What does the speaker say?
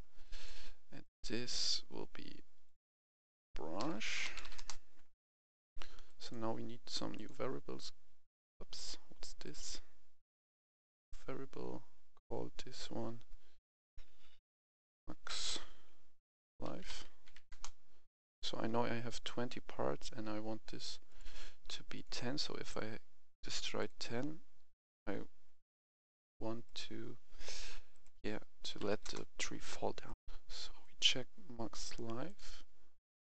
And this will be brush. So now we need some new variables. Oops, what's this? Variable, call this one max life. So I know I have 20 parts and I want this to be 10, so if I destroy 10, I want to let the tree fall down. So we check max life,